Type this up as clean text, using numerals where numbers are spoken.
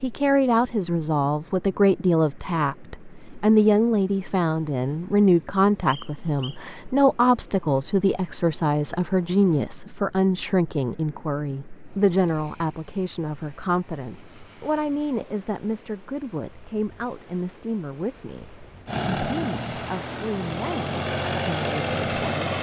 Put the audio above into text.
He carried out his resolve with a great deal of tact, and the young lady found in renewed contact with him no obstacle to the exercise of her genius for unshrinking inquiry, the general application of her confidence. "What I mean is that Mr. Goodwood came out in the steamer with me." "Of 3 men?"